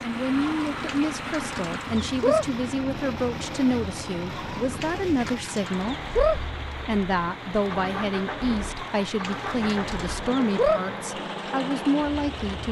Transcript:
And when you looked at Miss Crystal and she was too busy with her brooch to notice you, was that another signal? And that, though by heading east I should be clinging to the stormy parts, I was more likely to